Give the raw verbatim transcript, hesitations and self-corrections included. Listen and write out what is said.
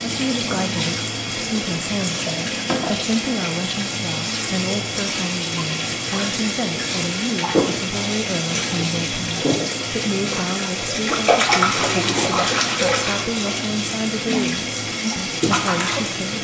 As we regarded intenciones, but simply our wishes well and old profound years, I am convinced that in you the chivalry arose from their time. It moved on with sweet like the fruit of the sea, not stopping nor slowing sound of the leaves. The heart is secret,